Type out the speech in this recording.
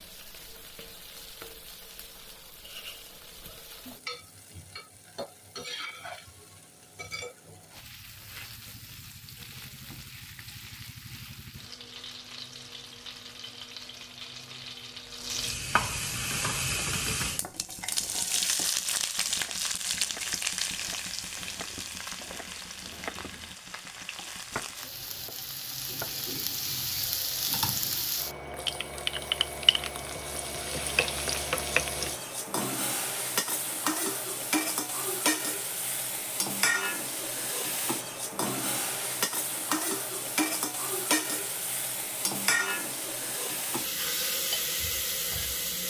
(no speech)